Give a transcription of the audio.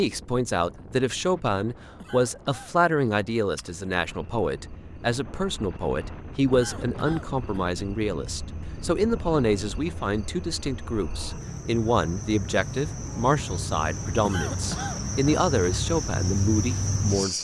points out that if Chopin was a flattering idealist as a national poet, as a personal poet, he was an uncompromising realist. So in the Polonaises, we find two distinct groups. In one, the objective, martial side predominates. In the other is Chopin, the moody, mournful,